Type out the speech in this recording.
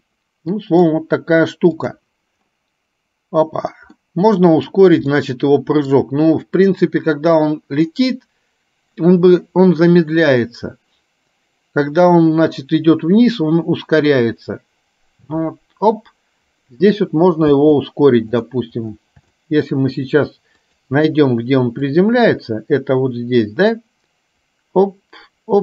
Ну, словом, вот такая штука. Опа. Можно ускорить, значит, его прыжок. Ну, в принципе, когда он летит, он замедляется. Когда он, значит, идет вниз, он ускоряется. Вот, оп. Здесь вот можно его ускорить, допустим. Если мы сейчас найдем, где он приземляется, это вот здесь, да? Оп, оп.